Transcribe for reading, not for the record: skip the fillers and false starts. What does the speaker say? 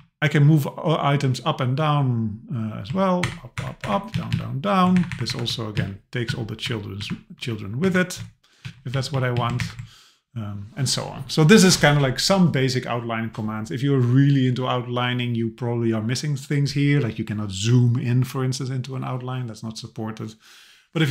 I can move items up and down as well. Up, down, down. This also, again, takes all the children with it, if that's what I want, and so on. So this is kind of like some basic outline commands. If you're really into outlining, you probably are missing things here. Like you cannot zoom in, for instance, into an outline. That's not supported.